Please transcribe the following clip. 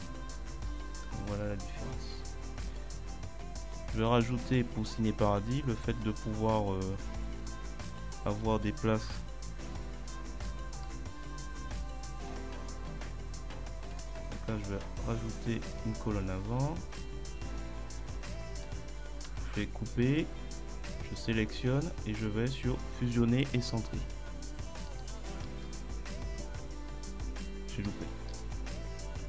Voilà la différence. Je vais rajouter pour Ciné Paradis le fait de pouvoir avoir des places je vais rajouter une colonne avant, je vais couper, je sélectionne et je vais sur fusionner et centrer. J'ai loupé.